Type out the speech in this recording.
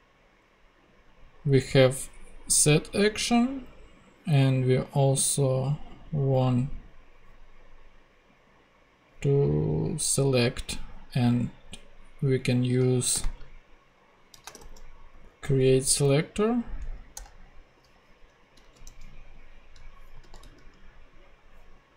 We have set action, and we also want to select, and we can use create selector.